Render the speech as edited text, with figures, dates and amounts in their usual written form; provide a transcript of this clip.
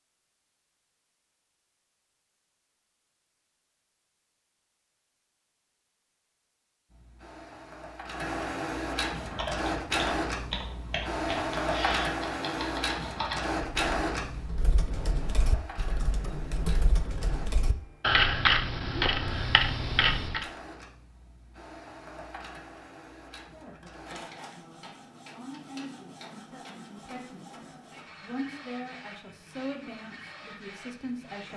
Once there, I shall so advance with the assistance I shall